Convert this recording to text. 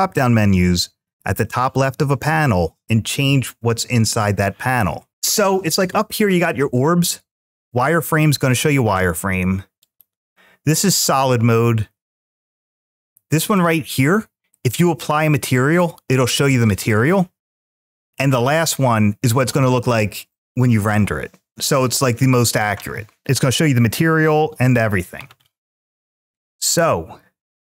drop-down menus at the top left of a panel and change what's inside that panel. So it's like up here, you got your orbs. Wireframe's going to show you wireframe. This is solid mode. This one right here, if you apply a material, it'll show you the material. And the last one is what it's going to look like when you render it. So it's like the most accurate. It's going to show you the material and everything. So